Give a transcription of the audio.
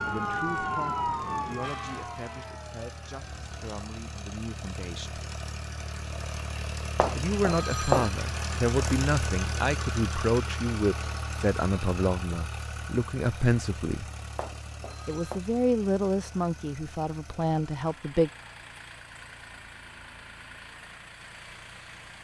When truth conquered, theology established itself just as firmly in the new foundation. If you were not a father, there would be nothing I could reproach you with, said Anna Pavlovna, looking up pensively. It was the very littlest monkey who thought of a plan to help the big...